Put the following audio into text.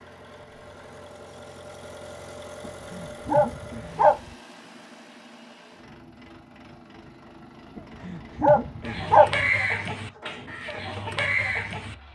(no speech)